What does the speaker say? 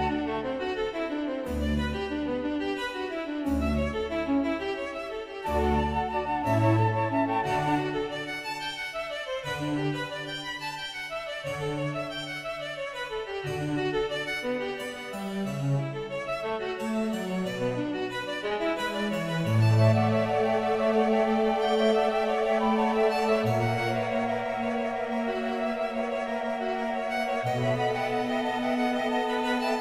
(no speech)